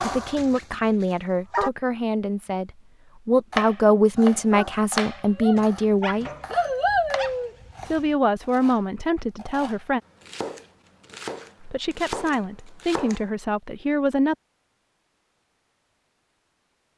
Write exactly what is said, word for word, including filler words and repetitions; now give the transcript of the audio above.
But the king looked kindly at her, took her hand, and said, "Wilt thou go with me to my castle and be my dear wife?" Sylvia was for a moment tempted to tell her friend, but she kept silent, thinking to herself that here was another